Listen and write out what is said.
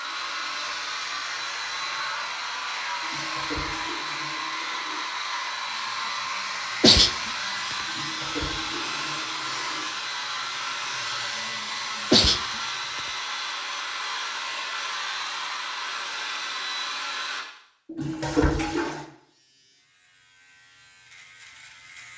(no speech)